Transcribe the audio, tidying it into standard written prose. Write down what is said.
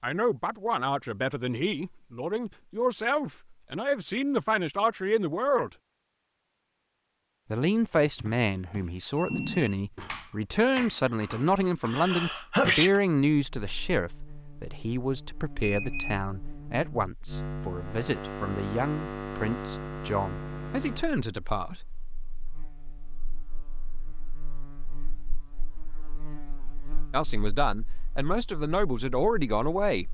I know but one archer better than he, Loring, yourself, and I have seen the finest archery in the world." The lean-faced man whom he saw at the tourney returned suddenly to Nottingham from London, bearing news to the sheriff that he was to prepare the town at once for a visit from the young Prince John. As he turned to depart, jousting was done, and most of the nobles had already gone away.